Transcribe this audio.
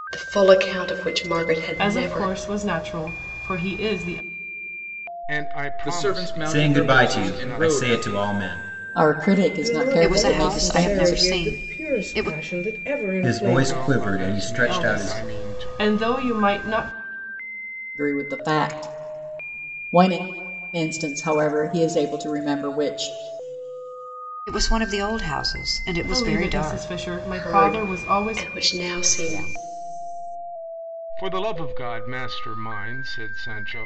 the full account of which Margaret had never... As of course was natural, for he is the... And I promised... Saying goodbye to you, I say it to all men. Our critic is not careful. It was a house I have never seen. His voice quivered and he stretched out his... And though you might not... agree with the fact. One instance, however, he is able to remember which. It was one of the old houses, and it was very dark. Mrs. Fisher, my father was always... And which now seemed... For the love of God, master mine, said Sancho.